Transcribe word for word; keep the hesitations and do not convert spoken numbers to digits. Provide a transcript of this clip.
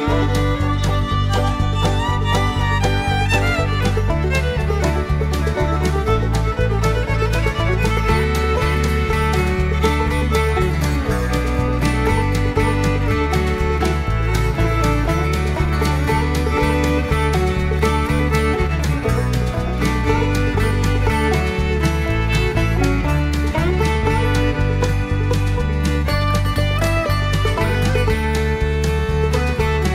(no speech)